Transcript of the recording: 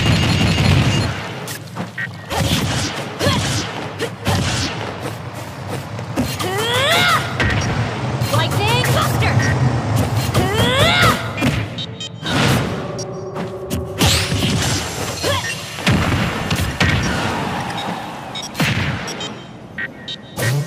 (no speech)